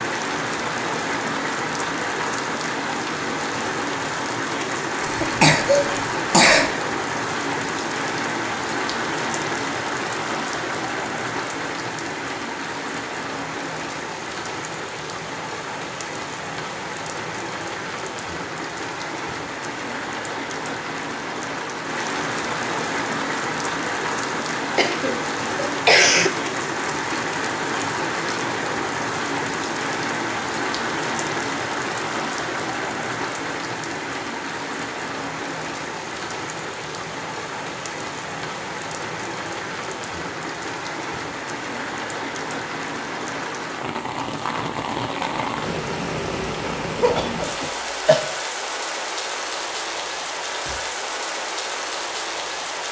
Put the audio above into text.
(no speech)